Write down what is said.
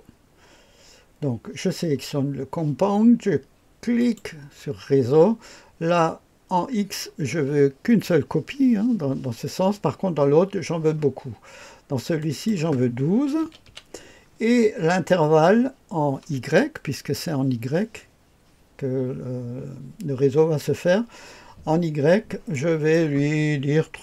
Donc je sélectionne le compound, je clique sur réseau. Là en X je veux qu'une seule copie hein, dans ce sens, par contre dans l'autre j'en veux beaucoup. Dans celui-ci j'en veux 12 et l'intervalle en Y, puisque c'est en Y que le réseau va se faire, en Y je vais lui dire